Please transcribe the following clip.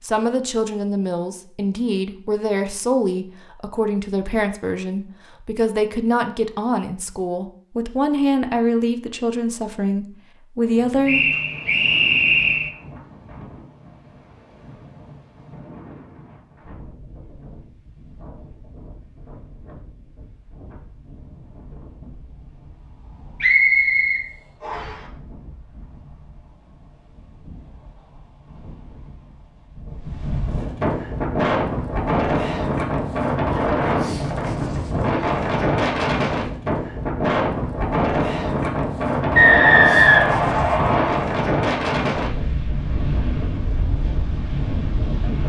Some of the children in the mills, indeed, were there solely, according to their parents' version, because they could not get on in school. With one hand, I relieved the children's suffering. With the other,